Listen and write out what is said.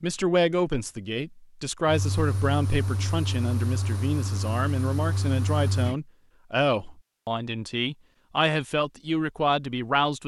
Mr. Wegg opens the gate, descries a sort of brown paper truncheon under Mr. Venus's arm, and remarks in a dry tone, "Oh, Winding T, I have felt that you required to be roused